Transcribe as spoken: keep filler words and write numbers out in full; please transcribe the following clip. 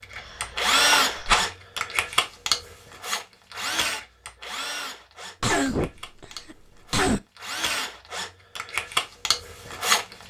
(no speech)